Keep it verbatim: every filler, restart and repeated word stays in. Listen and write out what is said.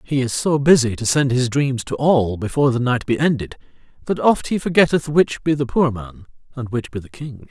He is so busy to send his dreams to all before the night be ended, that oft he forgetteth which be the poor man, and which be the king.